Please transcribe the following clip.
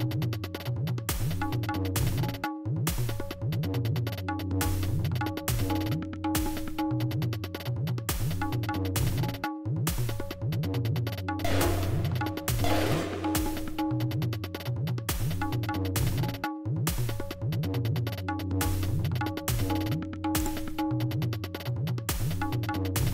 (no speech)